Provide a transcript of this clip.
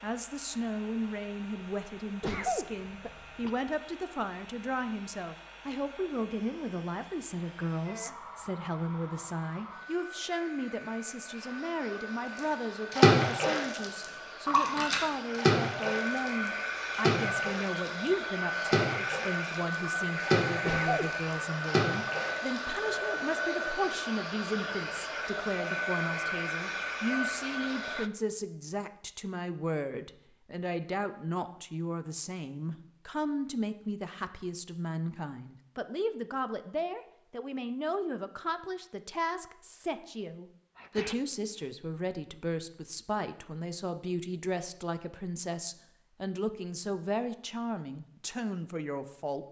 As the snow and rain had wetted him to the skin, he went up to the fire to dry himself. "I hope we will get in with a lively set of girls," said Helen with a sigh. "You have shown me that my sisters are married and my brothers are private soldiers, so that my father is left all alone." "I guess we know what you've been up to," exclaimed one who seemed older than the other girls in waiting. "Then punishment must be the portion of these infants," declared the foremost Hazel. "You see me, Princess, exact to my word, and I doubt not you are the same. Come to make me the happiest of mankind." "But leave the goblet there, that we may know you have accomplished the task set you." The two sisters were ready to burst with spite when they saw Beauty dressed like a princess and looking so very charming. "Atone for your fault,"